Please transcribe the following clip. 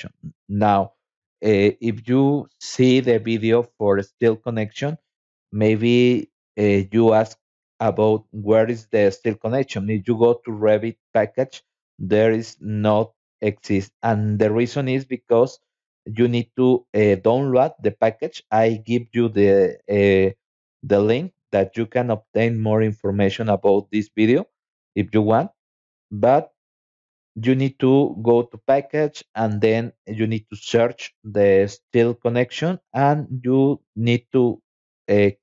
Now, if you see the video for steel connection, maybe you ask about where is the steel connection. If you go to Revit package, there is not exist, and the reason is because you need to download the package. I give you the link that you can obtain more information about this video if you want, but you need to go to package and then you need to search the steel connection, and you need to